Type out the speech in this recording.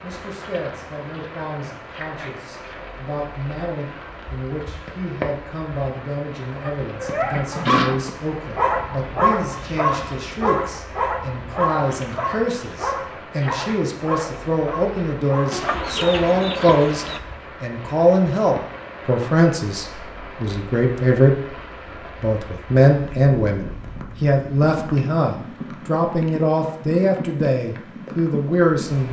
Mr. Scats had no qualms of conscience about the manner in which he had come by the damaging evidence against Maurice Oakley, but these changed to shrieks and cries and curses, and she was forced to throw open the doors so long closed and call in help, for Francis was a great favorite both with men and women. He had left behind, dropping it off day after day through the wearisome